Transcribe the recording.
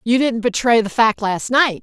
You didn't betray the fact last night.